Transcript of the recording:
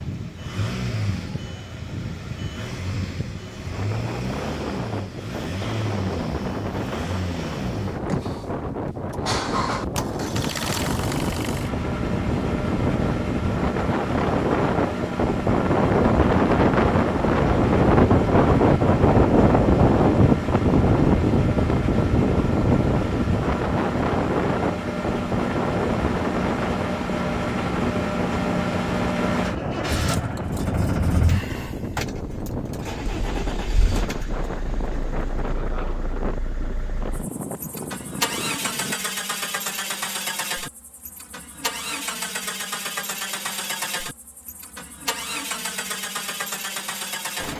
(no speech)